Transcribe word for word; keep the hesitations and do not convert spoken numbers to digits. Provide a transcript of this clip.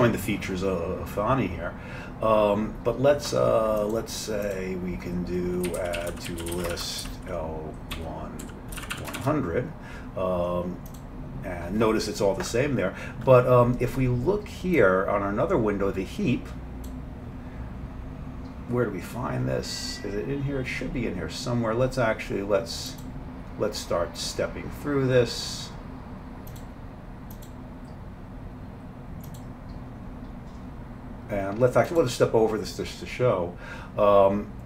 the features of Fani here, um, but let's uh, let's say we can do add to list L one one hundred, um, and notice it's all the same there. But um, if we look here on another window, the heap, where do we find this? Is it in here? It should be in here somewhere. Let's actually let's let's start stepping through this. And let's actually, we'll just step over this just to show. Um,